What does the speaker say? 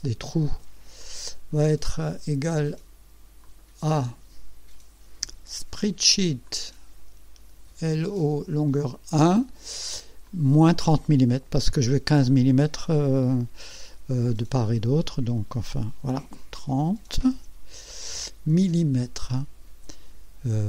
des trous va être égal à spreadsheet LO longueur 1 moins 30 mm parce que je veux 15 mm de part et d'autre, donc enfin voilà, 30 mm